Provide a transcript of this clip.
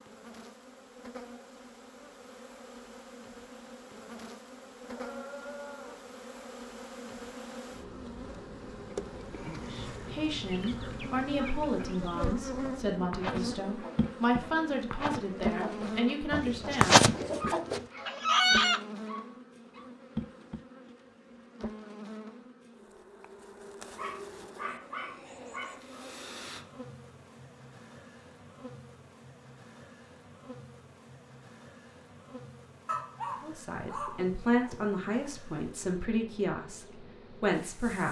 Haitian or Neapolitan bonds, said Monte Cristo. My funds are deposited there, and you can understand. And plant on the highest point some pretty kiosks, whence, perhaps,